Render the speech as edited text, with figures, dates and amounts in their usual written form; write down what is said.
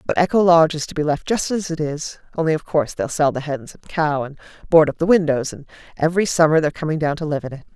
But Echo Lodge is to be left just as it is, only of course they'll sell the hens and cow and board up the windows, and every summer they're coming down to live in it.